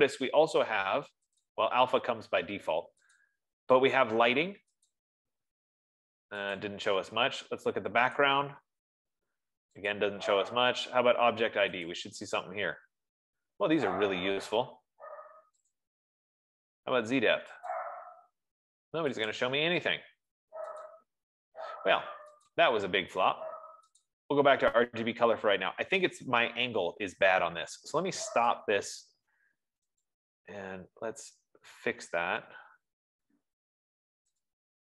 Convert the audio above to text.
notice we also have, well, alpha comes by default, but we have lighting. Didn't show us much. Let's look at the background. Again, doesn't show us much. How about object ID? We should see something here. Well, these are really useful. How about Z-depth? Nobody's going to show me anything. Well, that was a big flop. We'll go back to RGB color for right now. I think it's my angle is bad on this. So let me stop this and let's fix that.